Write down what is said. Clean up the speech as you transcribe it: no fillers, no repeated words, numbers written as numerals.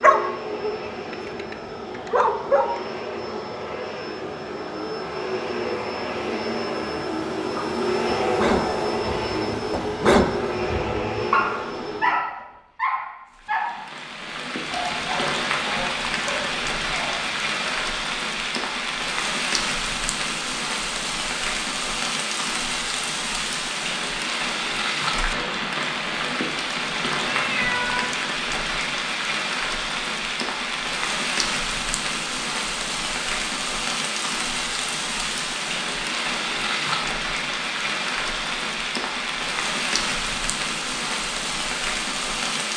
(no speech)